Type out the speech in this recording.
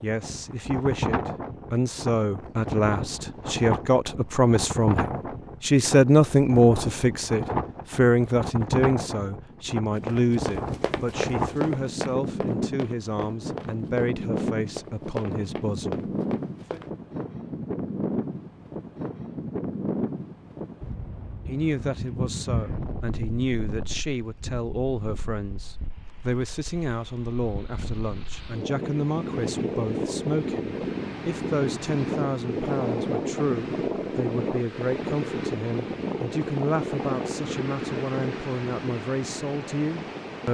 Yes, if you wish it. And so, at last, she had got a promise from him. She said nothing more to fix it, fearing that in doing so she might lose it, but she threw herself into his arms and buried her face upon his bosom. He knew that it was so, and he knew that she would tell all her friends. They were sitting out on the lawn after lunch, and Jack and the Marquis were both smoking. If those £10,000 were true, they would be a great comfort to him. And you can laugh about such a matter when I am pouring out my very soul to you?